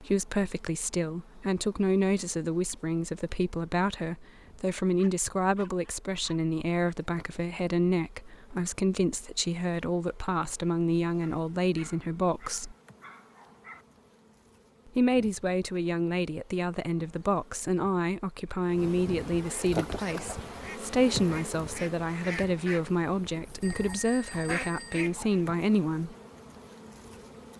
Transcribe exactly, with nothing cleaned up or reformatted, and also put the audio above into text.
She was perfectly still, and took no notice of the whisperings of the people about her, though from an indescribable expression in the air of the back of her head and neck, I was convinced that she heard all that passed among the young and old ladies in her box. He made his way to a young lady at the other end of the box, and I, occupying immediately the seated place, stationed myself so that I had a better view of my object and could observe her without being seen by anyone.